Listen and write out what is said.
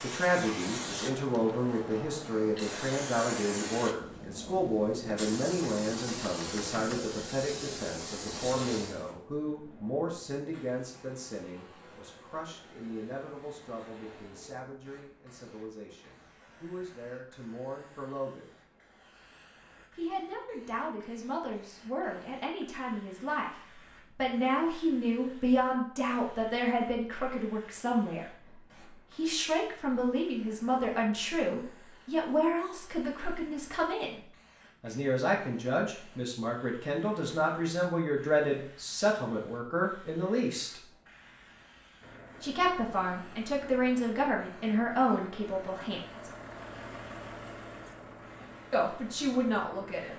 The tragedy is interwoven with the history of the Trans-Allegheny border, and schoolboys have in many lands and tongues recited the pathetic defense of the poor Mingo, who, more sinned against than sinning, was crushed in the inevitable struggle between savagery and civilization. Who is there to mourn for Logan? He had never doubted his mother's word at any time in his life, but now he knew beyond doubt that there had been crooked work somewhere. He shrank from believing his mother untrue, yet where else could the crookedness come in? As near as I can judge, Miss Margaret Kendall does not resemble your dreaded settlement worker in the least. She kept the farm and took the reins of government in her own capable hands. Oh, but you would not look at him.